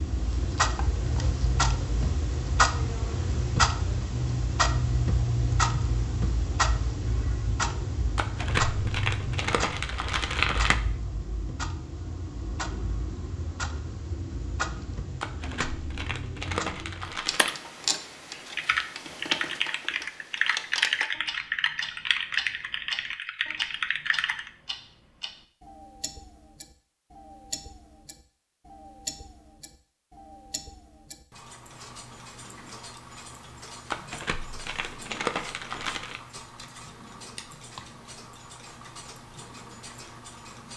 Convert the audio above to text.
(no speech)